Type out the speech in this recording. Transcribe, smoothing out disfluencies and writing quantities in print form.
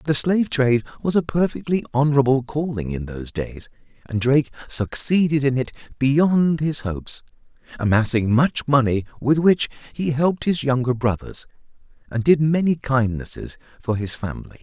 The slave trade was a perfectly honorable calling in those days, and Drake succeeded in it beyond his hopes, amassing much money with which he helped his younger brothers and did many kindnesses for his family.